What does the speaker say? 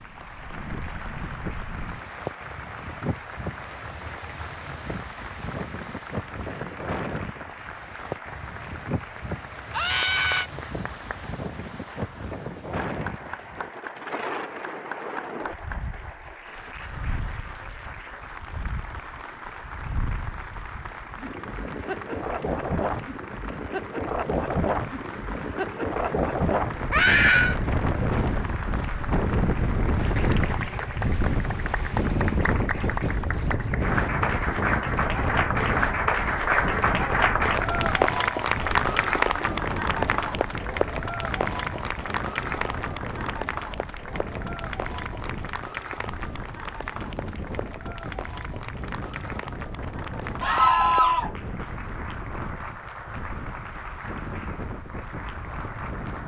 (no speech)